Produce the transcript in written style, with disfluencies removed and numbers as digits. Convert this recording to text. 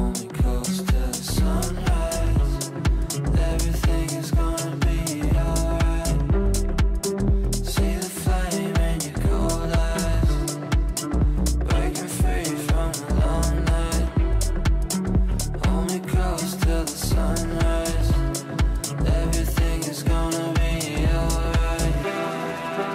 only close till the sunrise. Everything is gonna be alright. See the flame in your cold eyes, breaking free from the long night. Only close till the sunrise. Everything is gonna be alright.